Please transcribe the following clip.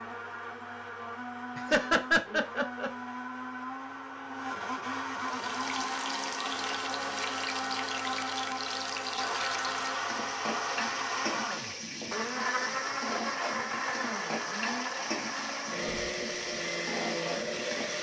(no speech)